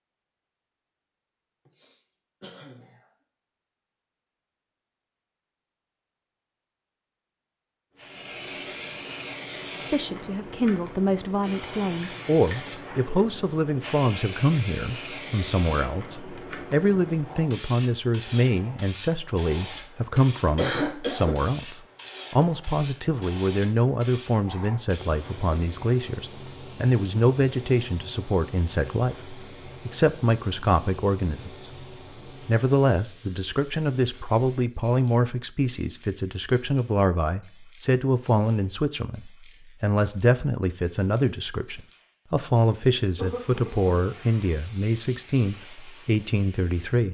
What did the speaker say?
Sufficient to have kindled the most violent flame. Or, if hosts of living frogs have come here, from somewhere else, every living thing upon this earth may, ancestrally, have come from somewhere else. Almost positively were there no other forms of insect life upon these glaciers, and there was no vegetation to support insect life, except microscopic organisms. Nevertheless, the description of this probably polymorphic species fits a description of larvae said to have fallen in Switzerland, and less definitely fits another description, a fall of fishes at Futtapore, India, May 16, 1833.